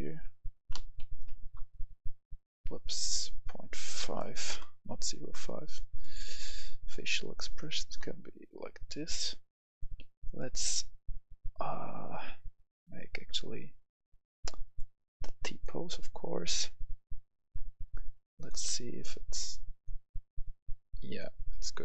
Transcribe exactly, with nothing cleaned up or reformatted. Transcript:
Whoops, zero point five, not zero point five. Facial expressions can be like this. Let's uh, make actually the T-pose, of course. Let's see if it's, yeah, it's good.